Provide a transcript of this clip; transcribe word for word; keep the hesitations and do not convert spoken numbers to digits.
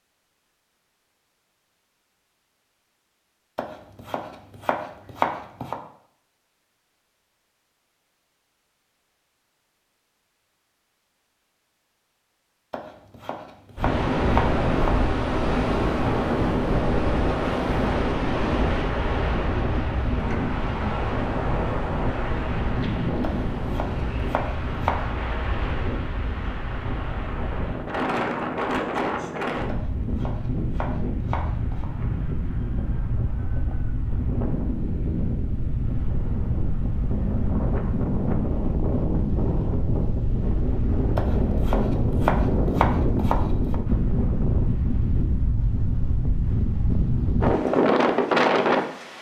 (no speech)